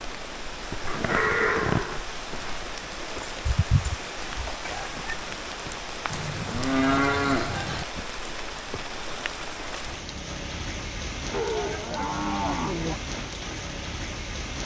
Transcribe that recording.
(no speech)